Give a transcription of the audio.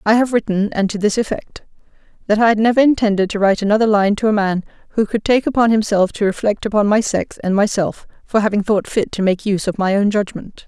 I have written, and to this effect, that I had never intended to write another line to a man who could take upon himself to reflect upon my sex and myself for having thought fit to make use of my own judgment.